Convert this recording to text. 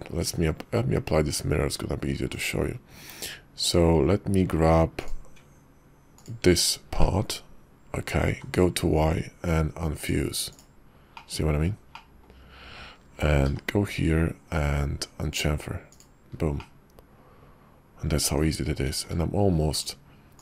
Let me apply this mirror. It's gonna be easier to show you. So let me grab this part. Okay, go to Y and unfuse. See what I mean? And go here and unchamfer. Boom. And that's how easy it is. And I'm almost